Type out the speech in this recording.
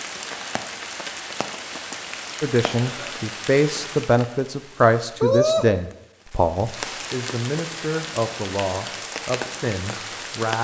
Tradition, who face the benefits of Christ to this day. Paul is the minister of the law of sin, wrath,